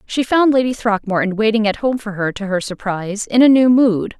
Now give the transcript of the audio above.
She found Lady Throckmorton waiting at home for her to her surprise, in a new mood.